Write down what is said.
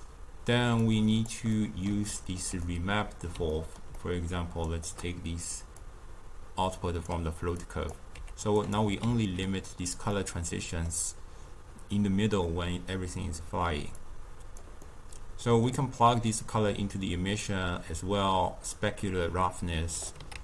Then we need to use this remapped for example, let's take this output from the float curve. So now we only limit these color transitions in the middle when everything is flying. So we can plug this color into the emission as well, specular roughness,